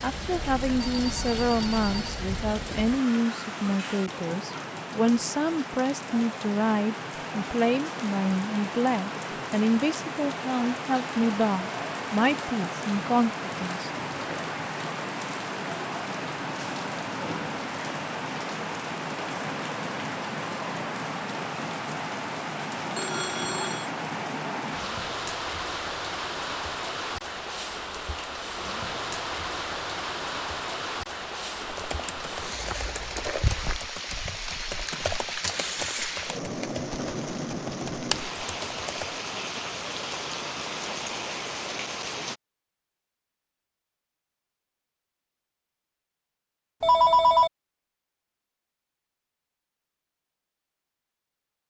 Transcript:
After having been several months without any news of my papers, when some pressed me to write, and blamed my neglect, an invisible hand held me back my peace and confidence.